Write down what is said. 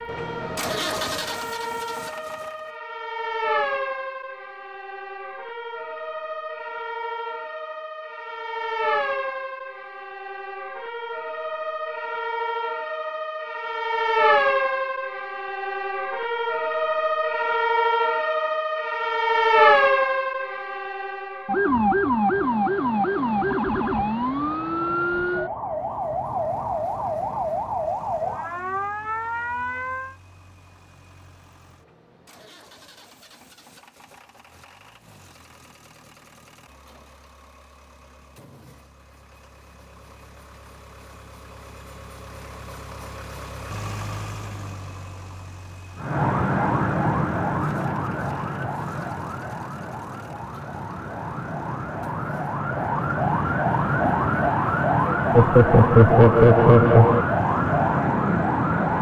(no speech)